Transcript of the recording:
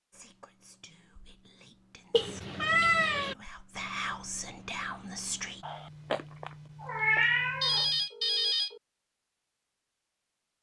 Secrets too, it leaked throughout the house and down the street.